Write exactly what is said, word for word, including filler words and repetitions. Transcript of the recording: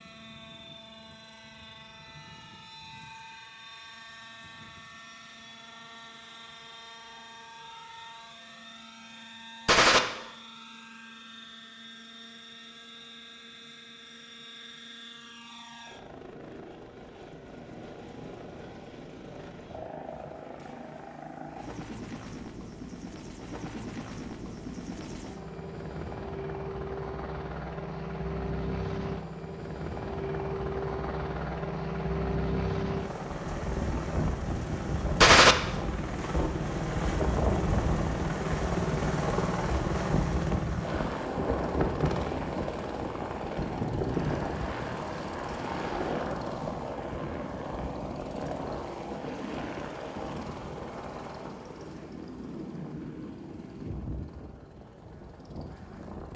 (no speech)